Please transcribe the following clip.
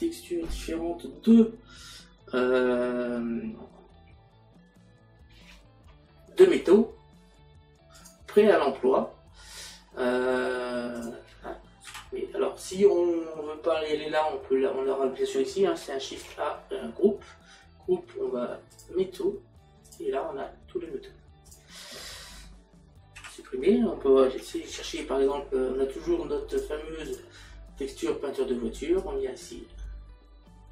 textures différentes de métaux prêts à l'emploi. Alors si on ne veut pas aller là, on l'aura bien sûr ici, hein, c'est un Shift A, un groupe, on va métaux, et là on a tous les métaux. Supprimer, on peut essayer de chercher par exemple, on a toujours notre fameuse texture peinture de voiture, on vient ici,